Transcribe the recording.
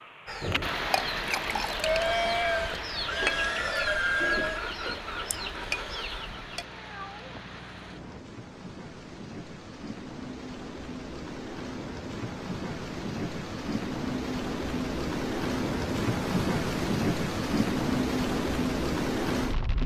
(no speech)